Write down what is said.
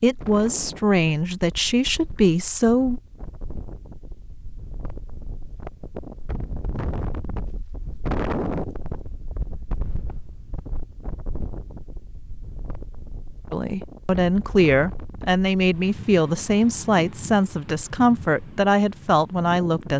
It was strange that she should be so loud and clear, and they made me feel the same slight sense of discomfort that I had felt when I looked